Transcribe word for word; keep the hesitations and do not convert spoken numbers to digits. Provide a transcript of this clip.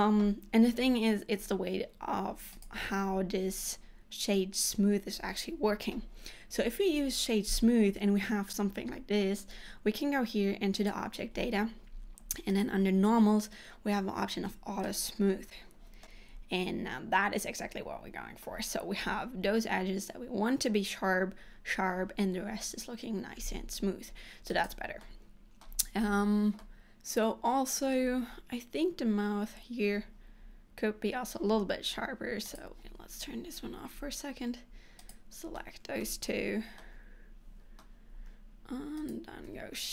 Um, and the thing is, it's the way of how this Shade Smooth is actually working. So if we use Shade Smooth and we have something like this, we can go here into the object data, and then under normals, we have an option of auto smooth. And um, that is exactly what we're going for. So we have those edges that we want to be sharp, sharp, and the rest is looking nice and smooth. So that's better. Um, so also, I think the mouth here could be also a little bit sharper. So let's turn this one off for a second. Select those two. And then go